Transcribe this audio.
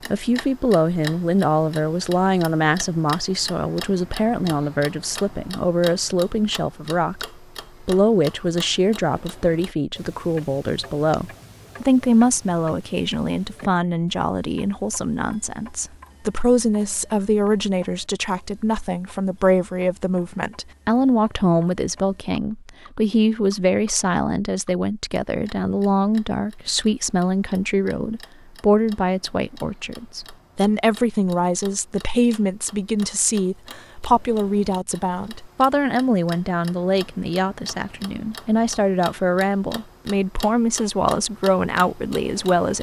A few feet below him, Lynn Oliver was lying on a mass of mossy soil which was apparently on the verge of slipping over a sloping shelf of rock, below which was a sheer drop of 30 feet to the cruel boulders below. I think they must mellow occasionally into fun and jollity and wholesome nonsense. The prosiness of the originators detracted nothing from the bravery of the movement. Alan walked home with Isabel King, but he was very silent as they went together down the long, dark, sweet-smelling country road, bordered by its white orchards. Then everything rises, the pavements begin to seethe, popular redoubts abound. Father and Emily went down to the lake in the yacht this afternoon, and I started out for a ramble. Made poor Mrs. Wallace groan outwardly as well as